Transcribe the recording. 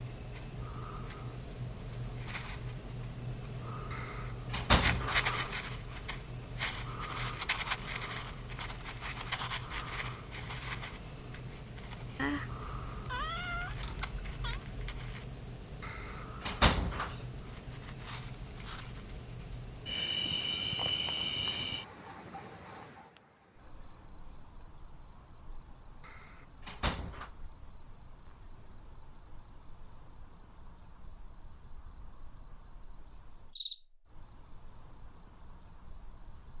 (no speech)